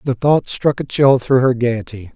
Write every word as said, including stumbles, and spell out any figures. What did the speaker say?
The thought struck a chill through her gaiety.